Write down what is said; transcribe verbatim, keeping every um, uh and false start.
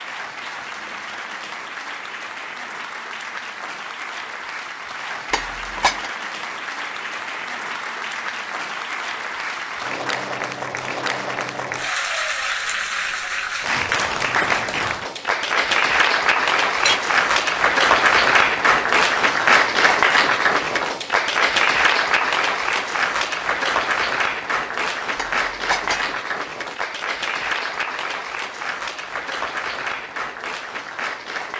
(no speech)